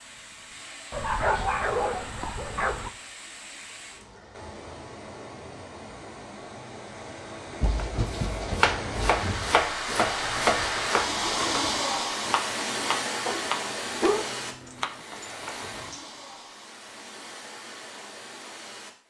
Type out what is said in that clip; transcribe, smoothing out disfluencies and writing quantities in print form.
(no speech)